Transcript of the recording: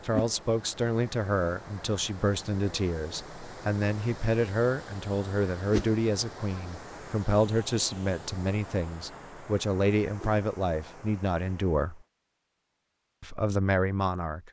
Charles spoke sternly to her until she burst into tears, and then he petted her and told her that her duty as a queen compelled her to submit to many things which a lady in private life need not endure. Of the Merry Monarch.